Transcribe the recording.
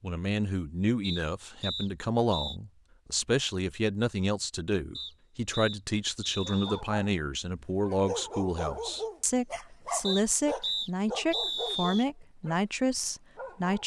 when a man who knew enough happened to come along, especially if he had nothing else to do. He tried to teach the children of the pioneers in a poor log schoolhouse. Silicic, nitric, formic, nitrous,